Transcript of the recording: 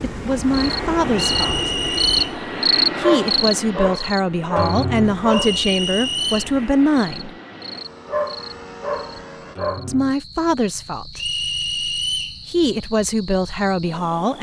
It was my father's fault. He it was who built Harrowby Hall, and the haunted chamber was to have been mine. It's my father's fault. He it was who built Harrowby Hall,